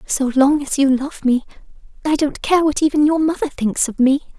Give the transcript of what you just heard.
So long as you love me, I don't care what even your mother thinks of me.